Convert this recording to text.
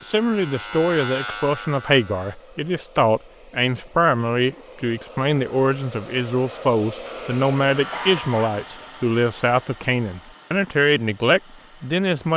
Similarly, the story of the expulsion of Hagar, it is thought, aims primarily to explain the origins of Israel's foes, the nomadic Ishmaelites, who lived south of Canaan. Planetary neglect then is much